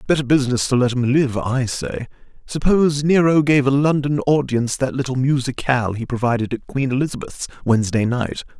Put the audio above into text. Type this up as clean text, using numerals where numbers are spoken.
Better business to let him live, I say. Suppose Nero gave a London audience that little musicale he provided at Queen Elizabeth's Wednesday night.